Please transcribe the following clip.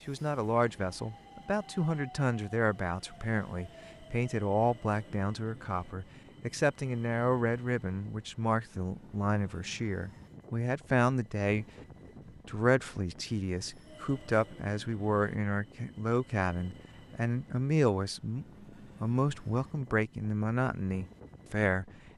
She was not a large vessel, about 200 tons or thereabouts apparently, painted all black down to her copper, excepting a narrow red ribbon which marked the line of her sheer. We had found the day dreadfully tedious, cooped up as we were in our low cabin, and a meal was a most welcome break in the monotony. Fare,